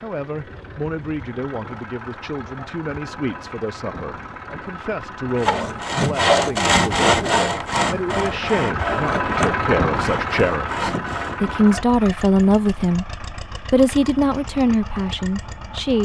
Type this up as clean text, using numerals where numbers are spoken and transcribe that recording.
However, Monebrigida wanted to give the children too many sweets for their supper, and confessed to Roman, the last thing that was going to say, that it would be a shame not to take care of such cherubs. The king's daughter fell in love with him, but as he did not return her passion, she,